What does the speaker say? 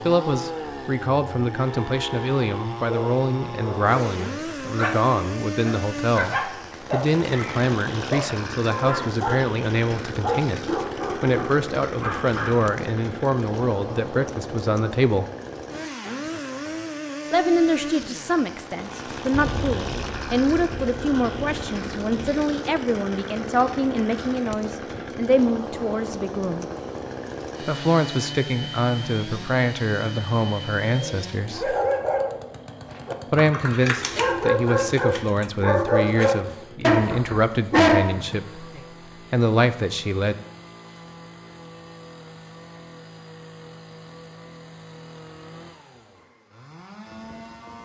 Philip was recalled from the contemplation of Ilium by the rolling and growling of the gong within the hotel, the din and clamor increasing till the house was apparently unable to contain it, when it burst out of the front door and informed the world that breakfast was on the table. Levin understood to some extent, but not fully, and would have put a few more questions when suddenly everyone began talking and making a noise, and they moved towards the big room. But Florence was sticking on to the proprietor of the home of her ancestors. But I am convinced that he was sick of Florence within 3 years of even interrupted companionship and the life that she led.